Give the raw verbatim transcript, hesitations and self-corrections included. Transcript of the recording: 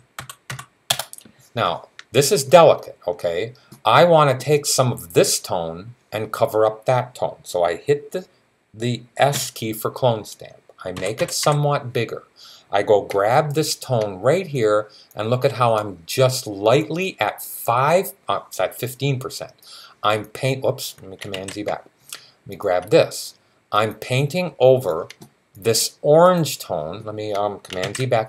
Now, this is delicate, okay? I want to take some of this tone and cover up that tone. So I hit the, the S key for clone stamp. I make it somewhat bigger. I go grab this tone right here and look at how I'm just lightly at five, uh, it's at fifteen percent. I'm paint, oops, let me Command Z back. Let me grab this. I'm painting over this orange tone. Let me um, Command Z back.